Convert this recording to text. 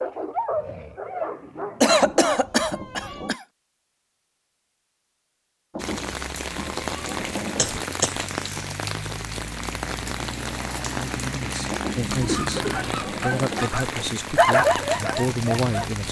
What about the purposes quickly? Board the mobile